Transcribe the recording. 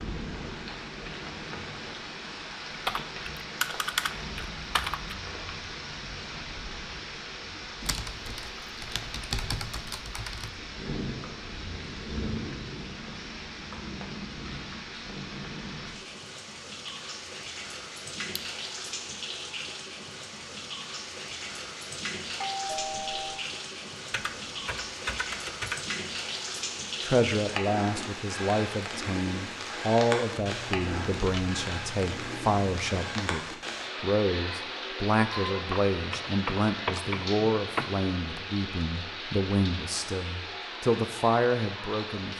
Treasure at last with his life obtained, all of that food the brand shall take, fire shall eat it. Rose, black as a blaze, and blent was the roar of flame with weeping, the wind was still, till the fire had broken the